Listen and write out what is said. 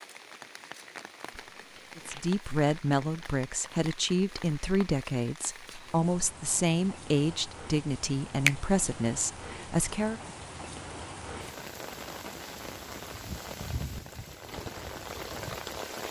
Its deep red mellowed bricks had achieved in 3 decades almost the same aged dignity and impressiveness as character.